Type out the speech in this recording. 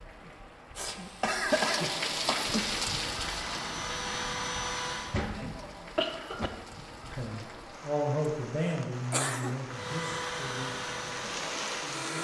All hope of band.